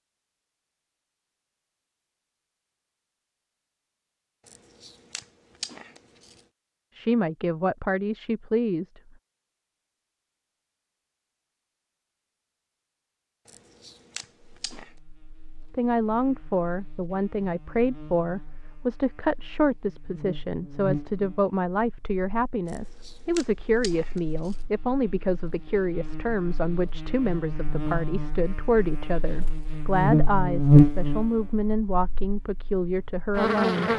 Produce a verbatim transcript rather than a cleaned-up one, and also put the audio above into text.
She might give what parties she pleased. The thing I longed for, the one thing I prayed for, was to cut short this position so as to devote my life to your happiness. It was a curious meal, if only because of the curious terms on which two members of the party stood toward each other. Glad eyes, the special movement in walking peculiar to her alone.